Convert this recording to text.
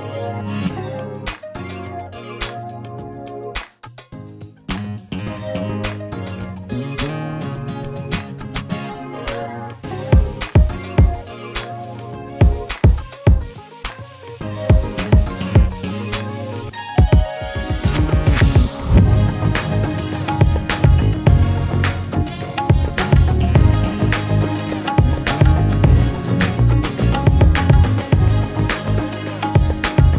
(no speech)